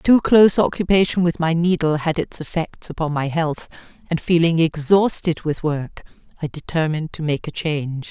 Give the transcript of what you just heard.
Too close occupation with my needle had its effects upon my health, and feeling exhausted with work, I determined to make a change.